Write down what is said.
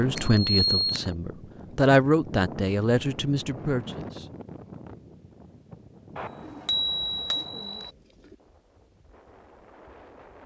20th of December, that I wrote that day a letter to Mr. Burgess.